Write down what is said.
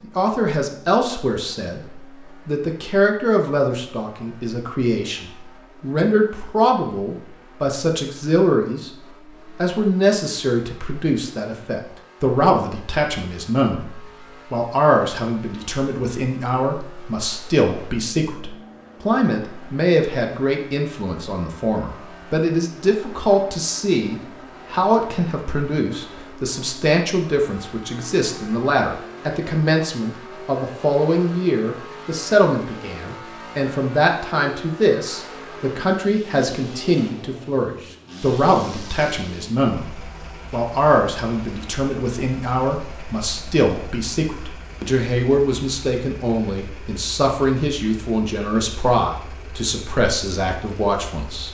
The author has elsewhere said that the character of Leatherstocking is a creation, rendered probable by such auxiliaries as were necessary to produce that effect. The route of the detachment is known, while ours, having been determined within the hour, must still be secret. Climate may have had great influence on the former, but it is difficult to see how it can have produced the substantial difference which exists in the latter. At the commencement of the following year the settlement began, and from that time to this the country has continued to flourish. The route of the detachment is known, while ours, having been determined within the hour, must still be secret. Major Hayward was mistaken only in suffering his youthful and generous pride to suppress his active watchfulness.